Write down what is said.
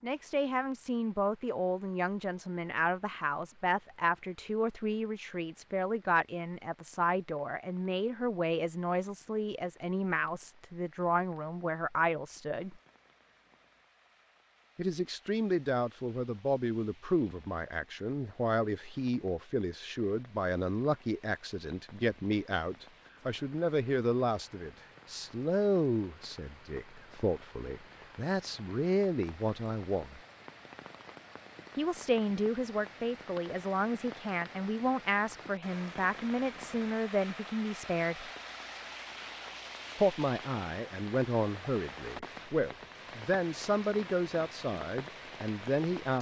Next day, having seen both the old and young gentlemen out of the house, Beth, after 2 or 3 retreats, fairly got in at the side door, and made her way as noiselessly as any mouse to the drawing-room where her idol stood. It is extremely doubtful whether Bobby will approve of my action, while if he or Phyllis should, by an unlucky accident, get me out, I should never hear the last of it. "Slow," said Dick, thoughtfully. "That's really what I want." "He will stay and do his work faithfully as long as he can, and we won't ask for him back a minute sooner than he can be spared." Caught my eye and went on hurriedly. "Well, then somebody goes outside, and then he asks